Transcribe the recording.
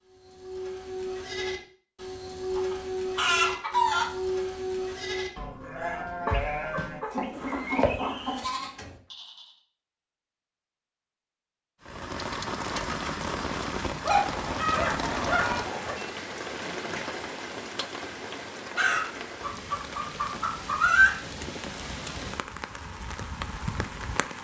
(no speech)